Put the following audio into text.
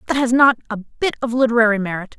that has not a bit of literary merit.